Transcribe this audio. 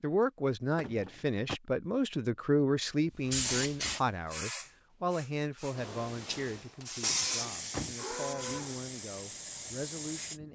The work was not yet finished, but most of the crew were sleeping during hot hours, while a handful had volunteered to complete the job. In the call we want to go, resolution and